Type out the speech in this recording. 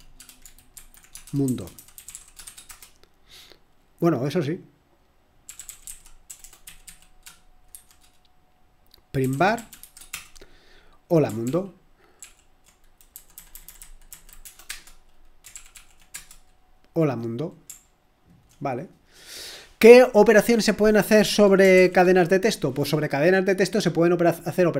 Mundo. Bueno, eso sí. Primbar. Hola, mundo. Hola, mundo. Vale. ¿Qué operaciones se pueden hacer sobre cadenas de texto? Pues sobre cadenas de texto se pueden hacer operaciones